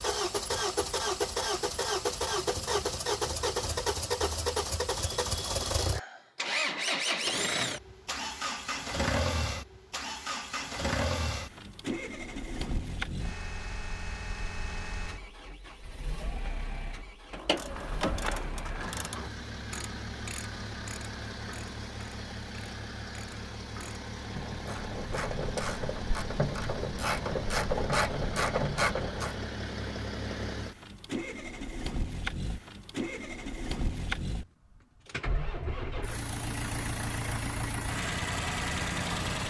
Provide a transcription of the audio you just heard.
(no speech)